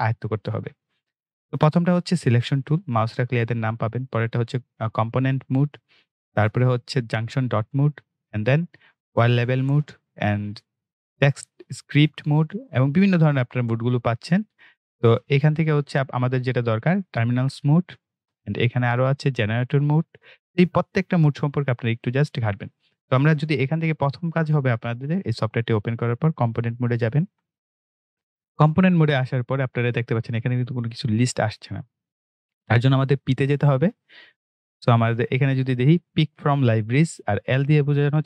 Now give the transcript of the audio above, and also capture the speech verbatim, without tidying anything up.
আয়ত্ত করতে হবে। তো প্রথম টা হচ্ছে সিলেকশন টুল। মাউস রাখলে এদের নাম পাবেন। পরেরটা হচ্ছে আ কম্পোনেন্ট মুড, তারপরে হচ্ছে junction dot mood and then wall level mood and text script mood এবং বিভিন্ন ধরনের আপনারা মুডগুলো পাচ্ছেন। তো এখান থেকে হচ্ছে আপ আমাদের যেটা দরকার টার্মিনালস মুড অ্যান্ড এখানে আরো আছে জেনারেটর মুড। এই প্রত্যেকটা মুড সম্পর্কে আপনারা একটু জাস্ট ঘাটবেন। তো আমরা যদি এখান থেকে প্রথম কাজ হবে আপনাদের এই সফটওয়্যারটি ওপেন করার পর কম্পোনেন্ট মুডে যাবেন। কম্পোনেন্ট মোডে আসার পরে আপনারা দেখতে পাচ্ছেন এখানে কিন্তু কোনো কিছু লিস্ট আসছে না। তার জন্য আমাদের পিতে যেতে হবে। সো আমাদের এখানে যদি দেখি পিক ফ্রম লাইব্রেরিজ আর এল দিয়ে বোঝানো